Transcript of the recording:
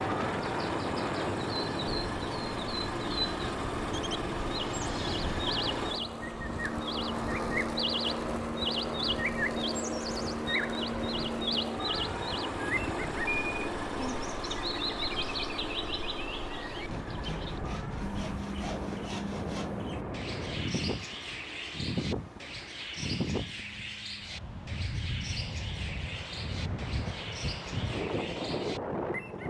(no speech)